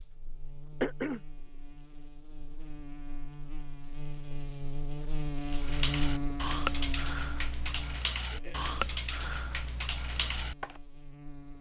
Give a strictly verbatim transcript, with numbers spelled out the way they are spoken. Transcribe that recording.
(no speech)